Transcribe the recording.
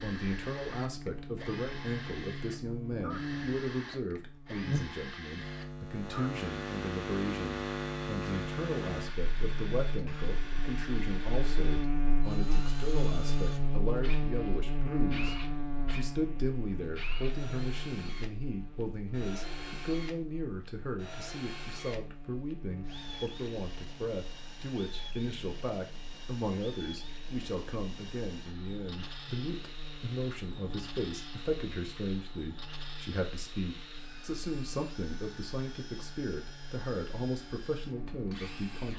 On the internal aspect of the right ankle of this young man you would have observed, ladies and gentlemen, a contusion and an abrasion. On the internal aspect of the left ankle, a contusion also. On its external aspect, a large yellowish bruise. She stood dimly there, holding her machine, and he, holding his, could go no nearer to her to see if she sobbed for weeping or for want of breath, to which initial fact, among others, we shall come again in the end. The mute emotion of his face affected her strangely. She had to speak. It assumed something of the scientific spirit, the hard, almost professional tone of the